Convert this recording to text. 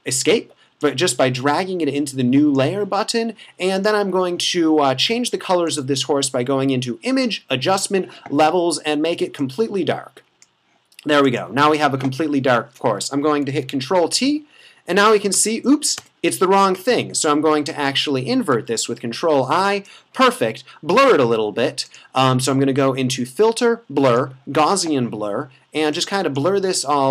escape, but just by dragging it into the new layer button, and then I'm going to change the colors of this horse by going into Image, Adjustment, Levels, and make it completely dark. There we go. Now we have a completely dark horse. I'm going to hit Control-T, and now we can see, oops, it's the wrong thing. So I'm going to actually invert this with Control-I. Perfect. Blur it a little bit. So I'm going to go into Filter, Blur, Gaussian Blur, and just kind of blur this all